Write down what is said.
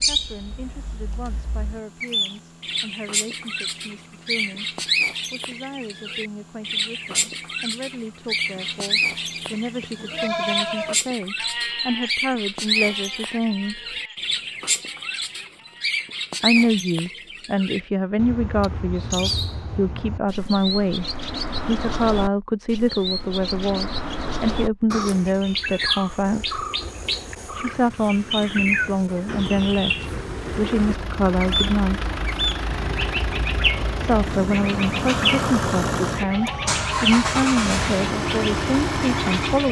Catherine, interested at once by her appearance and her relationship to Mr. Tilney, was desirous of being acquainted with her, and readily talked therefore, whenever she could think of anything to say, and had courage and leisure to change. "I know you, and if you have any regard for yourself, you'll keep out of my way." Mr. Carlyle could see little what the weather was, and he opened the window and stepped half out. She sat on 5 minutes longer, and then left, wishing Mr. Carlyle good night. "After, when I was in quite a different part of the town, in the morning I heard I saw the same policeman follow